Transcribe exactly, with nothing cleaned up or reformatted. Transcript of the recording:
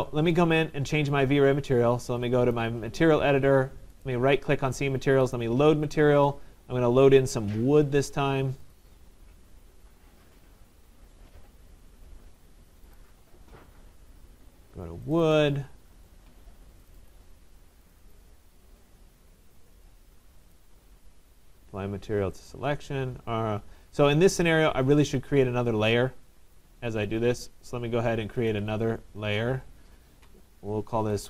let me come in and change my V-Ray material. So let me go to my material editor. Let me right click on Scene Materials. Let me load material. I'm going to load in some wood this time. Go to wood. Apply material to selection. Uh, so in this scenario, I really should create another layer as I do this. So let me go ahead and create another layer. We'll call this